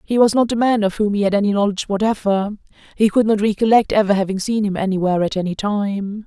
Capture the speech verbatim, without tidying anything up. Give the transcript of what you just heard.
He was not a man of whom he had any knowledge whatever. He could not recollect ever having seen him anywhere at any time.